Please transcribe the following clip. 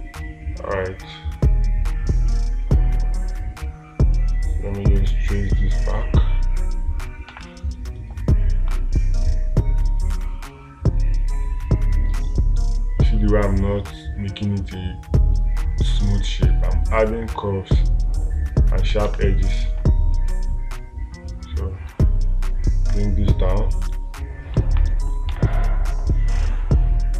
Alright. Let me just trace this back. See the way I'm not making it a smooth shape. I'm adding curves and sharp edges. So bring this down.